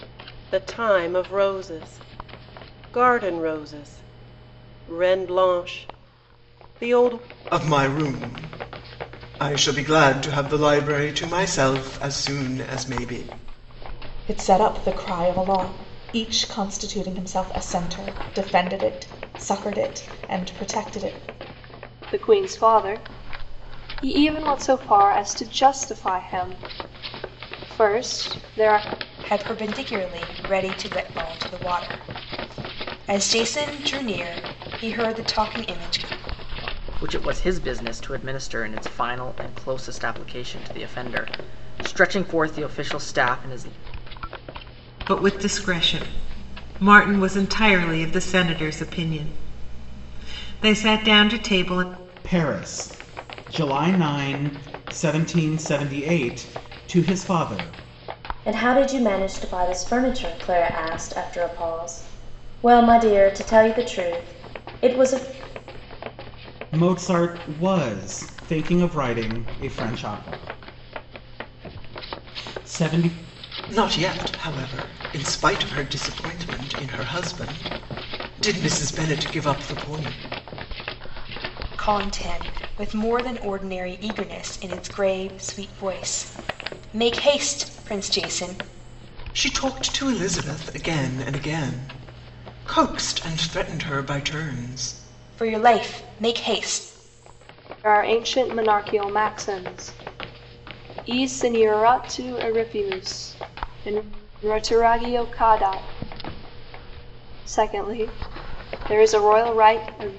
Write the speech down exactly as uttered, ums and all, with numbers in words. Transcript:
The time of roses, garden roses, reine blanche, the old... Of my room. I shall be glad to have the library to myself as soon as may be. It set up the cry of alarm. Each constituting himself a center, defended it, succored it, and protected it. The Queen's father, he even went so far as to justify him. First, there are... head perpendicularly, ready to let fall to the water. As Jason drew near, he heard the talking image come, which it was his business to administer in its final and closest application to the offender, stretching forth the official staff in his... But with discretion. Martin was entirely of the senator's opinion. They sat down to table in Paris, July ninth, seventeen seventy-eight, to his father. And how did you manage to buy this furniture? Clara asked after a pause. Well, my dear, to tell you the truth, it was a... Mozart was thinking of writing a French opera. Seventy... Not yet, however, in spite of her disappointment in her husband, did Missus Bennet give up the poem. Called ten, with more than ordinary eagerness in its grave, sweet voice. Make haste, Prince Jason. She talked to Elizabeth again and again, coaxed and threatened her by turns. For your life, make haste. There are ancient monarchical maxims. E senioratu eripimus, and roturagio cadat. Secondly, there is a royal right of